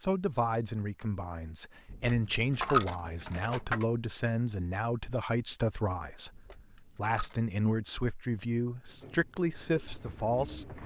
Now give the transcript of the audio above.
so divides and recombines, and in changeful wise now to low descends and now to the heights doth rise. Last in inward swift review strictly sifts the false,